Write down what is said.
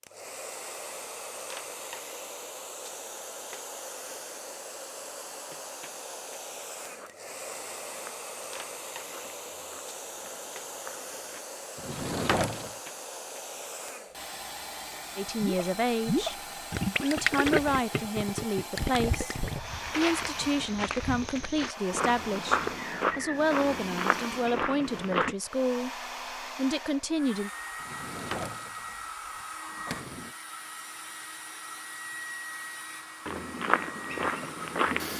Years of age, when the time arrived for him to leave the place, the institution had become completely established as a well-organised and well-appointed military school, and it continued in